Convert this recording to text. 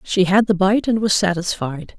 She had the bite and was satisfied.